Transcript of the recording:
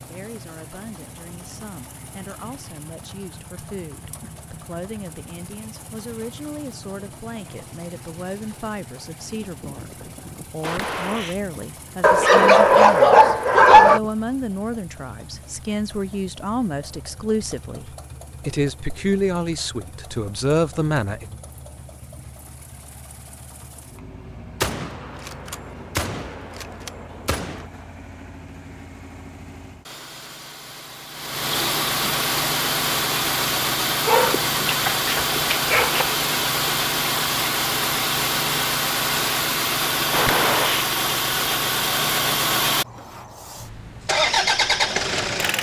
Berries are abundant during the summer and are also much used for food. The clothing of the Indians was originally a sort of blanket made of the woven fibers of cedar bark, or, more rarely, of the skins of animals, although among the northern tribes, skins were used almost exclusively. It is peculiarly sweet to observe the manner in